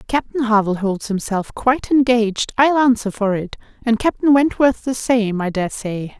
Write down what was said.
Captain Harville holds himself quite engaged, I'll answer for it, and Captain Wentworth the same, I dare say.